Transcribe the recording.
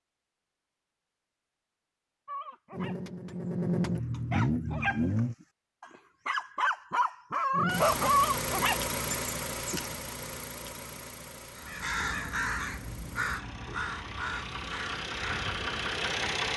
(no speech)